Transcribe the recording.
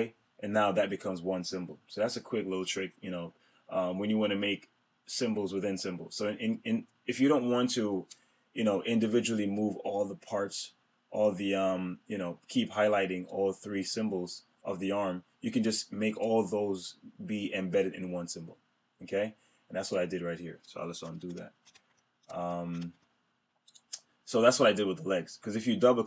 and now that becomes one symbol. So that's a quick little trick, you know, when you want to make symbols within symbols. So if you don't want to, you know, individually move all the parts, all the, you know, keep highlighting all 3 symbols of the arm, you can just make all those be embedded in one symbol. Okay, and that's what I did right here. So let's undo that. So that's what I did with the legs, because if you double